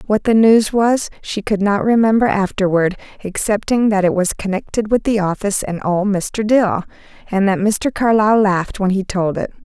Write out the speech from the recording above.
What the news was, she could not remember afterward, excepting that it was connected with the office and old Mr. Dill, and that Mr. Carlyle laughed when he told it.